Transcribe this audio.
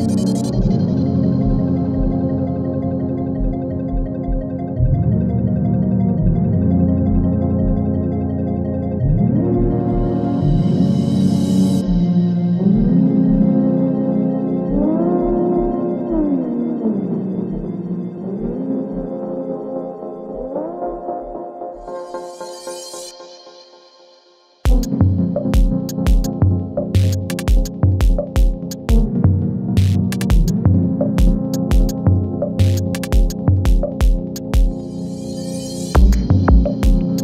(no speech)